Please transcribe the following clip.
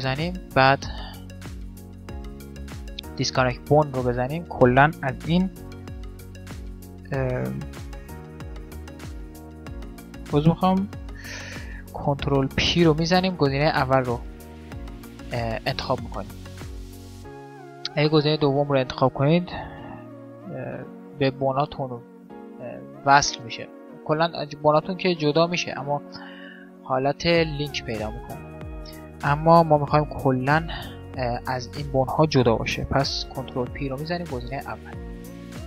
بزنیم، بعد دیسکانکت بوند رو بزنیم، کلا از این باز میخوام کنترل پی رو میزنیم، گزینه اول رو انتخاب میکنیم. اگه گزینه دوم رو انتخاب کنید به بوناتون وصل میشه. کلا بوناتون که جدا میشه اما حالت لینک پیدا میکنه. اما ما میخوایم کلا از این بونها جدا باشه، پس کنترل پی رو میزنیم، گزینه اول.